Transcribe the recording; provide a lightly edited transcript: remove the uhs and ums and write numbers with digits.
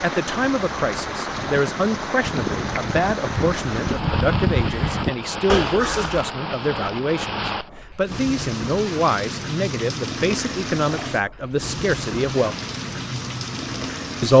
At the time of a crisis, there is unquestionably a bad apportionment of productive agents and a still worse adjustment of their valuations. But these in no wise negative the basic economic fact of the scarcity of wealth.